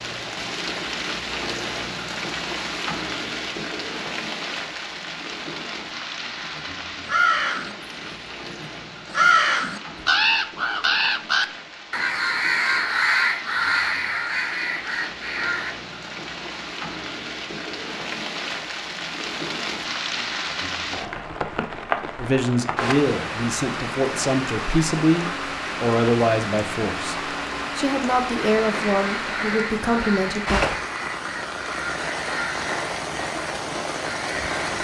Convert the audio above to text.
Divisions will be sent to Fort Sumter peaceably or otherwise by force. She had not the air of one who would be complimented by